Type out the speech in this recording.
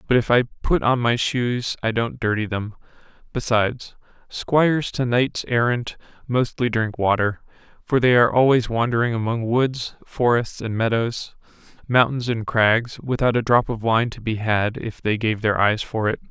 But if I put on my shoes, I don't dirty them. Besides, squires to knights errant mostly drink water, for they are always wandering among woods, forests, and meadows, mountains and crags, without a drop of wine to be had if they gave their eyes for it.